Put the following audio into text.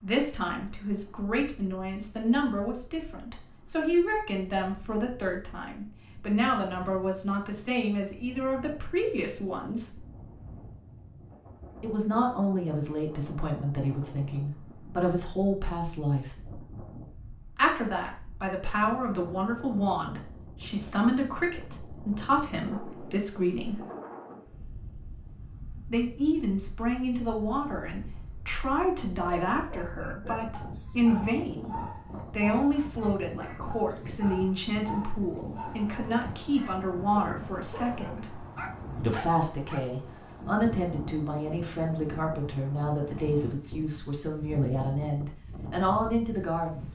This time, to his great annoyance, the number was different, so he reckoned them for the third time, but now the number was not the same as either of the previous ones. It was not only of his late disappointment that he was thinking, but of his whole past life. After that, by the power of the wonderful wand, she summoned a cricket and taught him this greeting. They even sprang into the water and tried to dive after her, but in vain. They only floated like corks in the enchanted pool and could not keep under water for a second. The fast decay, unattended to by any friendly carpenter now that the days of its use were so nearly at an end, and on into the garden,